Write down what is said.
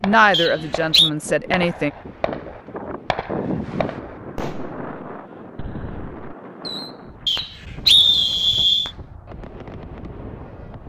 Neither of the gentlemen said anything.